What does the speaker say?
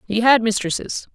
He had mistresses.